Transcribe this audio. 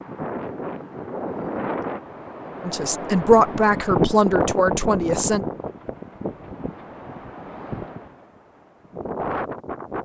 and brought back her plunder to our 20th century.